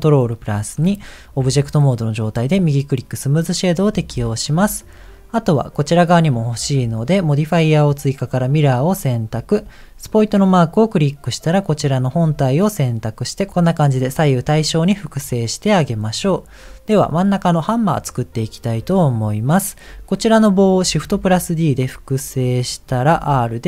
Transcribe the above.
トロールプラスにオブジェクトモードの状態で右クリックスムーズシェードを適用します。あとはこちら側にも欲しいので、モディファイヤーを追加からミラーを選択。スポイトのマークをクリックしたらこちらの本体を選択して、こんな感じで左右対称に複製してあげましょう。では真ん中のハンマー作っていきたいと思います。こちらの棒をシフトプラス D で複製したら R で